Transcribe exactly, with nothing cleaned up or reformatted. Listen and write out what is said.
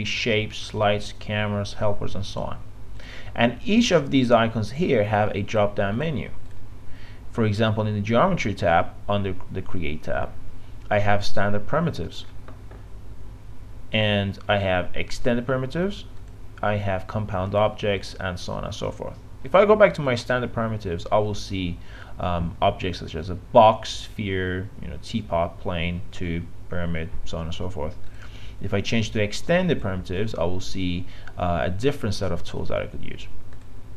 shapes, lights, cameras, helpers, and so on. And each of these icons here have a drop-down menu. For example, in the Geometry tab, under the Create tab, I have standard primitives, and I have extended primitives, I have compound objects, and so on and so forth. If I go back to my standard primitives, I will see um, objects such as a box, sphere, you know, teapot, plane, tube, pyramid, so on and so forth. If I change to extended primitives, I will see uh, a different set of tools that I could use.